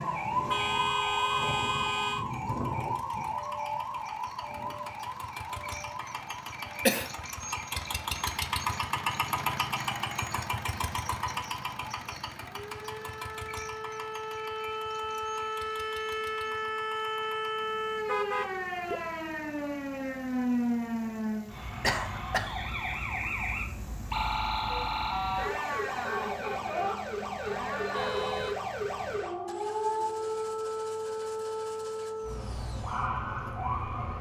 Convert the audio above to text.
(no speech)